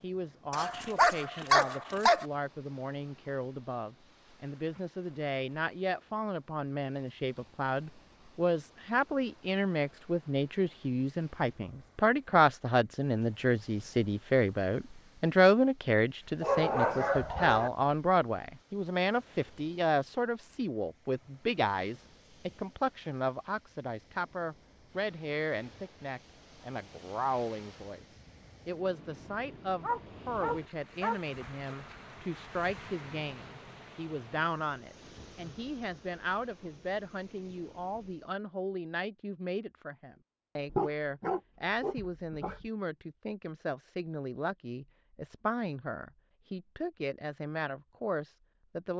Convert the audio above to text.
He was off to a patient while the first lark of the morning caroled above, and the business of the day, not yet fallen upon men in the shape of cloud, was happily intermixed with nature's hues and pipings. The party crossed the Hudson in the Jersey City ferryboat, and drove in a carriage to the St. Nicholas Hotel on Broadway. He was a man of 50, a sort of sea-wolf with big eyes, a complexion of oxidized copper, red hair and thick neck, and a growling voice. It was the sight of her which had animated him to strike his game. He was down on it, and he has been out of his bed hunting you all the unholy night you've made it for him. Where, as he was in the humor to think himself signally lucky, espying her, he took it as a matter of course that the